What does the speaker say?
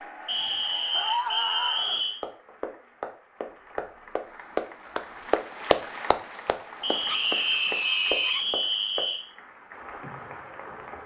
(no speech)